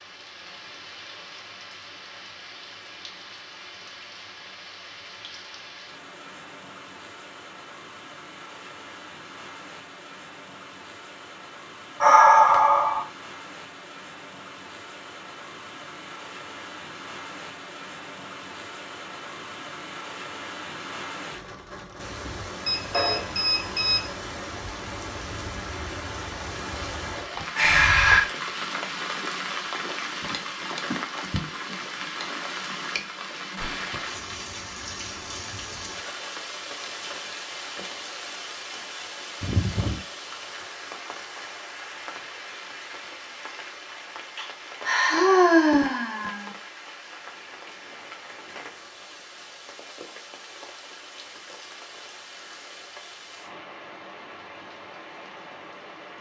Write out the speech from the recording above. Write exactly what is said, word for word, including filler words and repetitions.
(no speech)